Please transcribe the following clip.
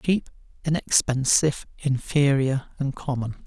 cheap, inexpensive, inferior and common.